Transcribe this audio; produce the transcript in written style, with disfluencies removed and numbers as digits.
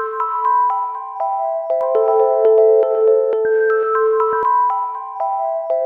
(no speech)